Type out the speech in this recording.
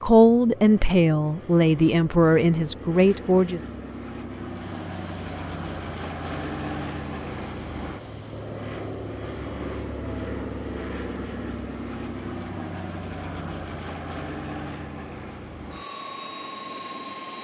Cold and pale lay the Emperor in his great gorgeous